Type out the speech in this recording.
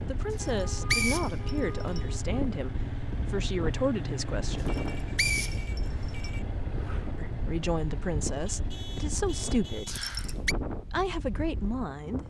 The princess did not appear to understand him, for she retorted his question. Rejoined the princess, "It is so stupid. I have a great mind